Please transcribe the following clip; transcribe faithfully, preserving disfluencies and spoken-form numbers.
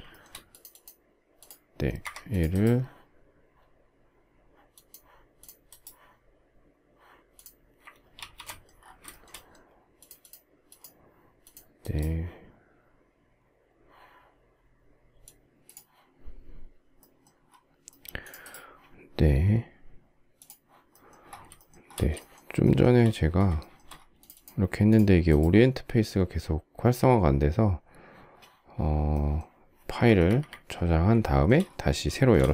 で、L、で、네. 네. 좀 전에 제가 이렇게 했는데 이게 오리엔트 페이스가 계속 활성화가 안 돼서 어, 파일을 저장한 다음에 다시 새로 열었습니다.